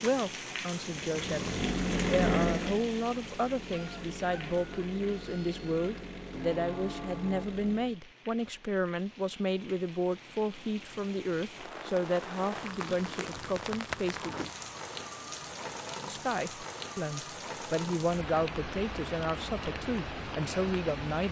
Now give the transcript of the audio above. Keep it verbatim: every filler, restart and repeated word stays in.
Well, answered Joseph, there are a whole lot of other things beside balking mules in this world that I wish had never been made. One experiment was made with a board four feet from the earth, so that half of the bunches of cotton faced the sky. But he wanted our potatoes and our supper too, and so we got neither.